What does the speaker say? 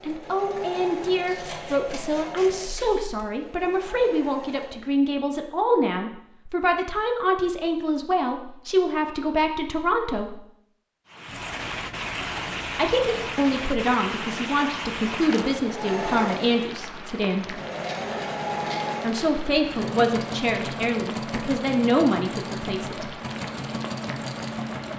Oh, Anne, dear, wrote Priscilla, I'm so sorry, but I'm afraid we won't get up to Green Gables at all now, for by the time Auntie's ankle is well, she will have to go back to Toronto. I think we only put it on because he wanted to conclude a business deal with Harmon Andrews, said Anne. I'm so thankful it wasn't a cherished heirloom, because then no money could replace it.